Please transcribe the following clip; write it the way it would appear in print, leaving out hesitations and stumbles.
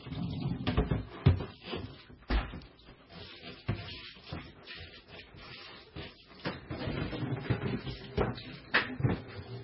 (no speech)